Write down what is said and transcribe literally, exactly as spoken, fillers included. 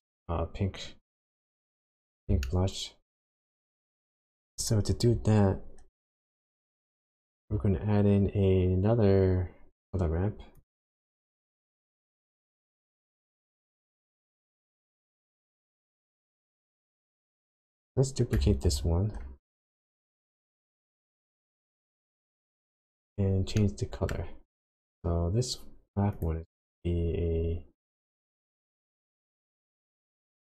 uh, pink pink blush. So to do that, we're going to add in another color ramp. Let's duplicate this one and change the color. So this black one is be a